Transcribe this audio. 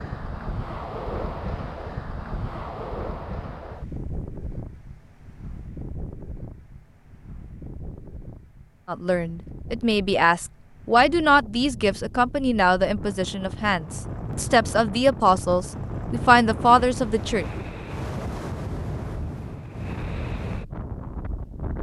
Not learned. It may be asked, why do not these gifts accompany now the imposition of hands? Steps of the apostles, we find the fathers of the church